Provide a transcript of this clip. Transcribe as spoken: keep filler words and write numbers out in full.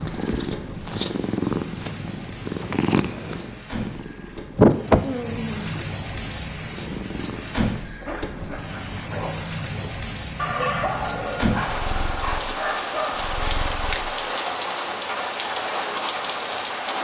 (no speech)